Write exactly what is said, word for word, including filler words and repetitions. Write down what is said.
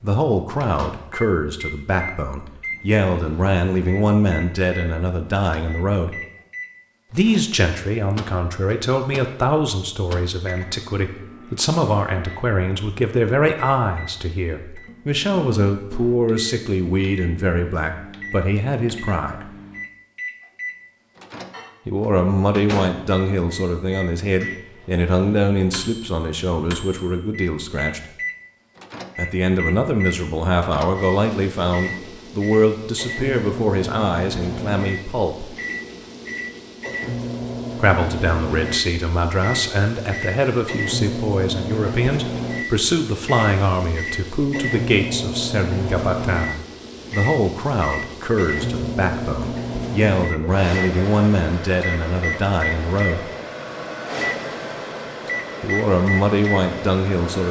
The whole crowd, curs to the backbone, yelled and ran, leaving one man dead and another dying in the road. These gentry, on the contrary, told me a thousand stories of antiquity that some of our antiquarians would give their very eyes to hear. Michel was a poor, sickly weed and very black, but he had his pride. He wore a muddy white dunghill sort of thing on his head, and it hung down in slips on his shoulders, which were a good deal scratched. At the end of another miserable half hour, Golightly found the world disappear before his eyes in clammy pulp. Travelled down the Red Sea to Madras, and at the head of a few sepoys and Europeans, pursued the flying army of Tippoo to the gates of Seringapatam. The whole crowd, curs to the backbone, yelled and ran, leaving one man dead and another dying in the road. He wore a muddy white dunghill sort of